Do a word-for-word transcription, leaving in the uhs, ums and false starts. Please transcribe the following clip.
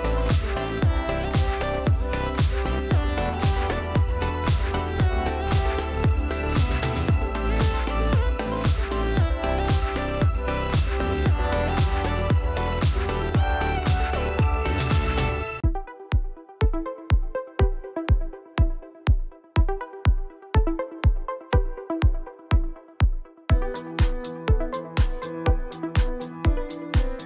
(no speech)